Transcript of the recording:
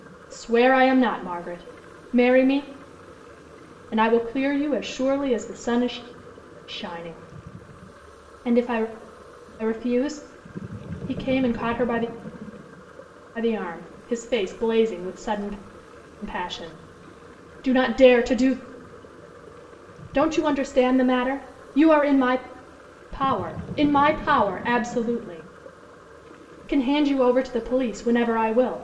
"Swear I am not, Margaret. Marry me, and I will clear you as surely as the sun is shining." "And if I refuse?" He came and caught her by the arm, his face blazing with sudden passion. "Do not dare to do. Don't you understand the matter? You are in my power, absolutely. I can hand you over to the police whenever I will.